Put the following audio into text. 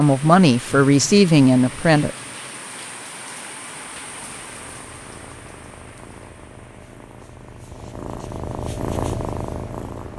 of money for receiving an apprentice.